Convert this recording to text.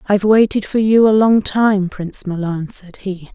"I've waited for you a long time, Prince Milan," said he.